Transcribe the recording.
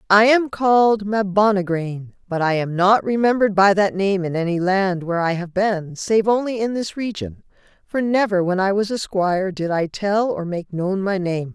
I am called Mabonnagrain, but I am not remembered by that name in any land where I have been, save only in this region. For never when I was a squire did I tell or make known my name.